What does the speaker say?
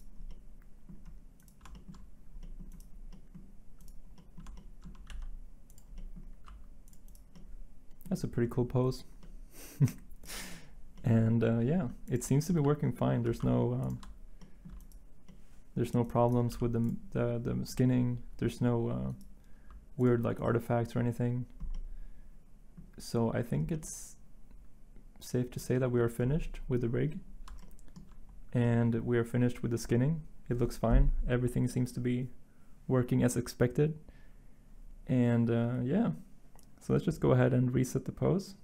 That's a pretty cool pose. And yeah, it seems to be working fine. There's no problems with the skinning. There's no weird like artifacts or anything. So I think it's safe to say that we are finished with the rig, and we are finished with the skinning. It looks fine. Everything seems to be working as expected. And yeah, so let's just go ahead and reset the pose.